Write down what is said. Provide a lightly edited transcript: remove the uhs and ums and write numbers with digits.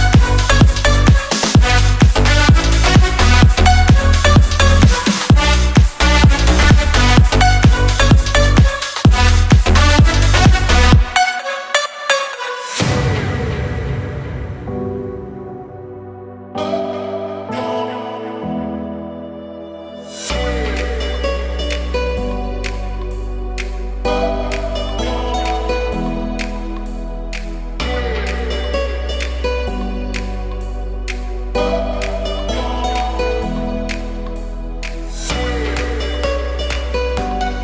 (no speech)